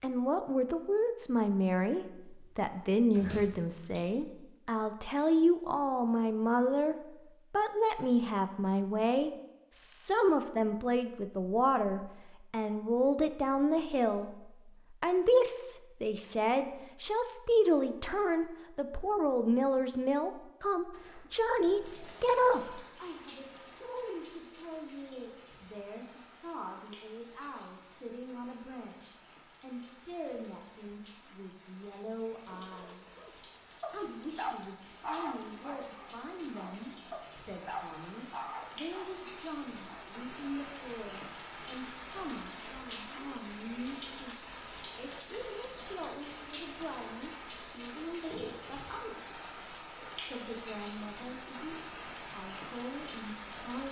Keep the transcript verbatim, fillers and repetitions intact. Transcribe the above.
"And what were the words, my Mary, That then you heard them say?" "I'll tell you all, my mother, But let me have my way. Some of them played with the water, And rolled it down the hill; 'And this,' they said, 'shall speedily turn The poor old miller's mill.' Come, Johnny, get up, I have a story to tell you." There he saw the old owl sitting on a branch, And staring at him with yellow eyes. "I wish you would tell me where to find them," said Tommy. There was Johnny sweeping the floor, And Tommy going on in his seat. "Excuse me, slow, little Brownie, maybe I'm late, but I'm," said the grandmother with a title in tiny